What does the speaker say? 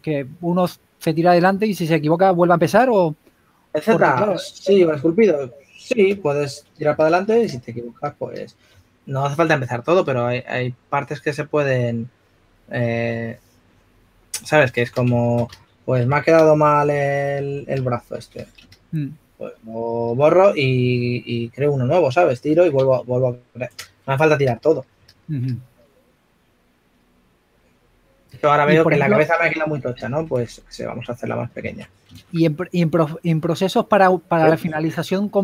que uno se tira adelante y si se equivoca vuelve a empezar o... Etcétera, claro, sí, o esculpido. Sí, puedes tirar para adelante y si te equivocas, pues no hace falta empezar todo, pero hay partes que se pueden... ¿sabes? Que es como, pues me ha quedado mal el brazo este. Pues lo borro y creo uno nuevo, ¿sabes? Tiro y vuelvo a crear. No hace falta tirar todo. Yo ahora veo que la cabeza me queda muy tocha, ¿no? Pues vamos a hacerla más pequeña. Y en procesos para la finalización